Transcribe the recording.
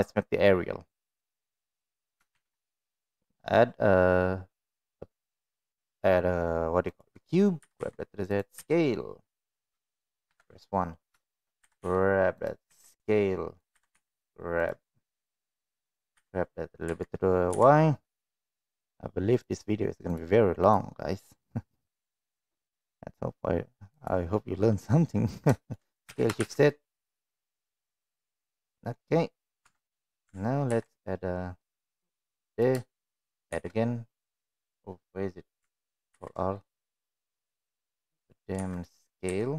Let's make the aerial. Add a what do you call it? Cube. Grab that reset scale. Press 1. Grab that scale. Grab that a little bit to the Y. I believe this video is going to be very long, guys. I hope you learned something. Scale shift set. Okay. Now let's add a there. Add again. Oh, where is it? For R. Damn scale.